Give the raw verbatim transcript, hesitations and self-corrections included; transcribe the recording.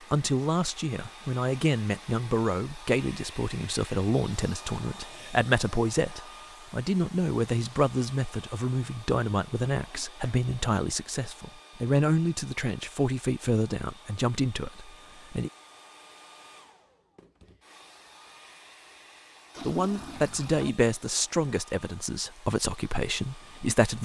Until last year, when I again met young Barreau gaily disporting himself at a lawn tennis tournament at Mattapoisett. I did not know whether his brother's method of removing dynamite with an axe had been entirely successful. They ran only to the trench forty feet further down and jumped into it, and it the one that today bears the strongest evidences of its occupation is that of